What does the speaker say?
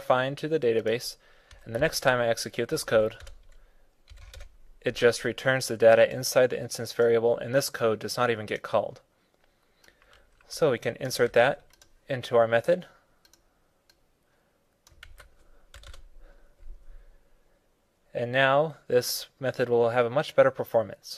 find to the database, and the next time I execute this code, it just returns the data inside the instance variable, and this code does not even get called. So we can insert that into our method. And now this method will have a much better performance.